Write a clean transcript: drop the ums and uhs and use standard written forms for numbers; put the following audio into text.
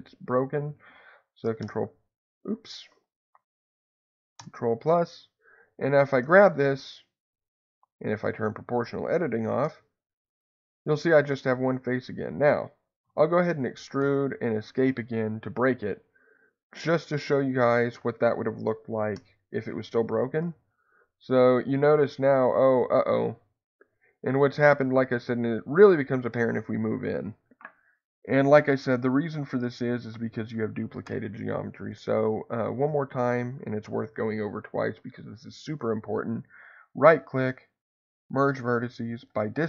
it's broken. So control plus. And now if I grab this, and if I turn proportional editing off, you'll see I just have one face again. Now, I'll go ahead and extrude and escape again to break it, just to show you guys what that would have looked like if it was still broken. So you notice now, and what's happened, like I said, and it really becomes apparent if we move in. And like I said, the reason for this is because you have duplicated geometry. So one more time, and it's worth going over twice because this is super important. Right click, merge vertices by distance.